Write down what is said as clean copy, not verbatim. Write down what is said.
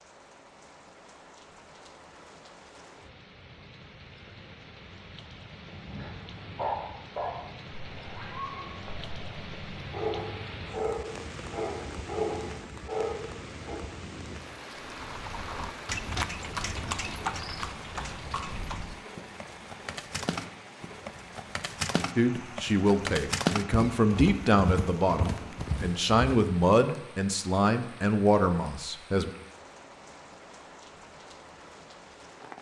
Dude, she will pay. We come from deep down at the bottom and shine with mud and slime and water moss.